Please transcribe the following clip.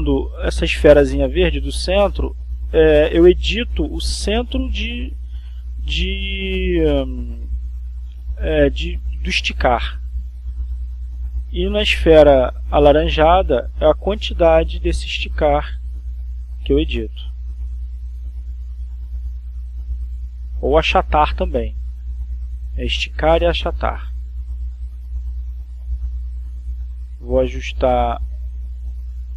essa esferazinha verde do centro, eu edito o centro do esticar. E na esfera alaranjada é a quantidade desse esticar que eu edito. Ou achatar também. É esticar e achatar. Vou ajustar